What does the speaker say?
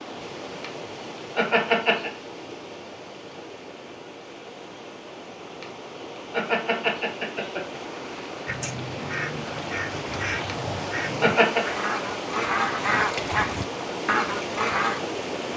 (no speech)